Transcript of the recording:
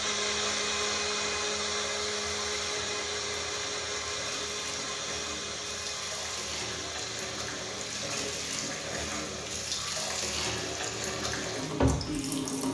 (no speech)